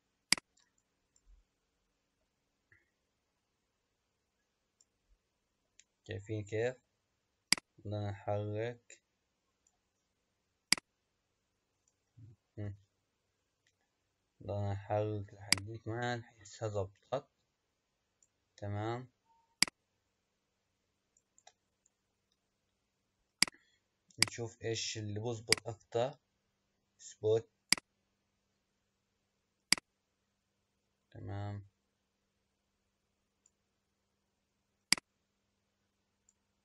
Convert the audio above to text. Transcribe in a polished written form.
شايفين كيف بدنا نحرك. بدنا نحرك لحديك ما نحسها زبطت. تمام. نشوف ايش اللي بزبط اكتر. سبوت. تمام.